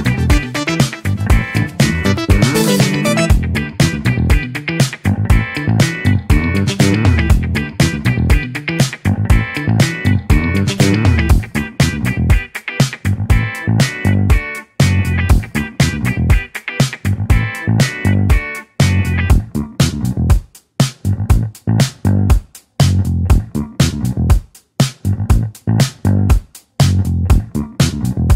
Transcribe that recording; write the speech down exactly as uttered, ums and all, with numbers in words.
(no speech)